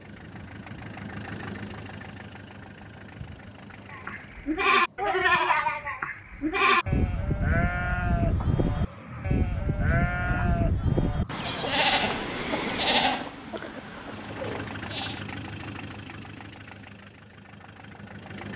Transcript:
(no speech)